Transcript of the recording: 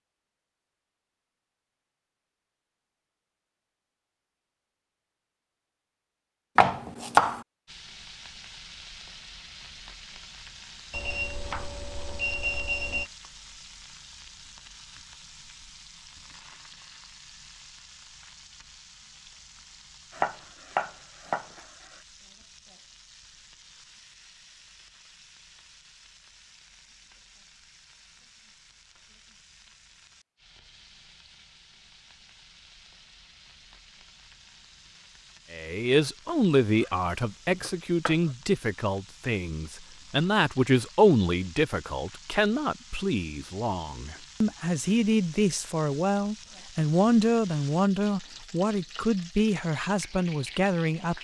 Is only the art of executing difficult things, and that which is only difficult cannot please long. As he did this for a while, and wondered what it could be her husband was gathering up